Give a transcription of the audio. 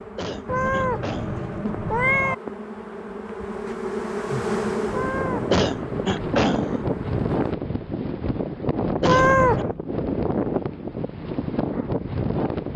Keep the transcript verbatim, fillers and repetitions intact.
(no speech)